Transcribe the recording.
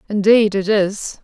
Indeed it is.